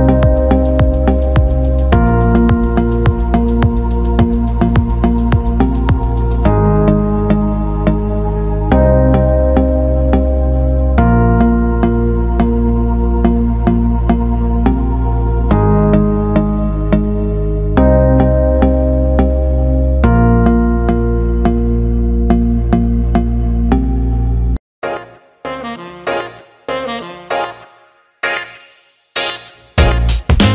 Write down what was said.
(no speech)